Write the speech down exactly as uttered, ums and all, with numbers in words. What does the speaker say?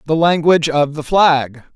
The language of the flag.